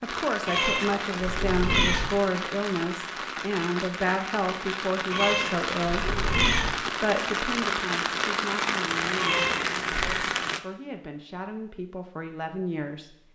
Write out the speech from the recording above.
Of course, I put much of this down to the score of illness and of bad health before he was so ill. But depend upon it, he's not going to remain this way, for he had been shadowing people for 11 years.